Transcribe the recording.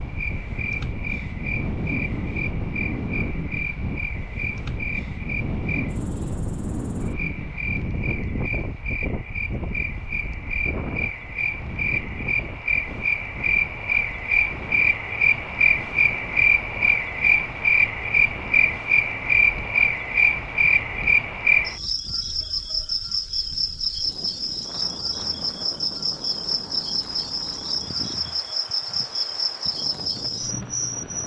(no speech)